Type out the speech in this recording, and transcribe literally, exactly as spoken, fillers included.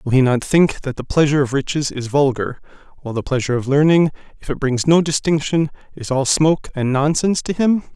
We not think that the pleasure of riches is vulgar, while the pleasure of learning, if it brings no distinction, is all smoke and nonsense to him?